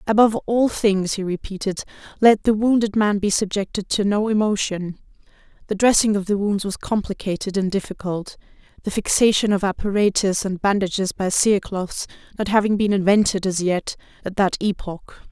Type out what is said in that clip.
Above all things, he repeated, let the wounded man be subjected to no emotion. The dressing of the wounds was complicated and difficult. The fixation of apparatus and bandages by cerecloths not having been invented as yet at that epoch.